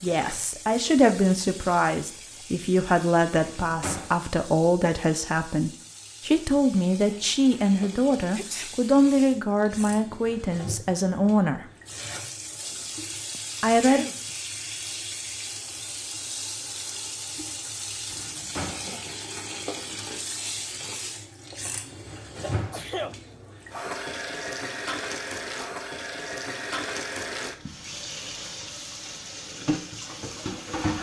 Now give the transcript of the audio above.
Yes, I should have been surprised if you had let that pass after all that has happened. She told me that she and her daughter could only regard my acquaintance as an honor. I read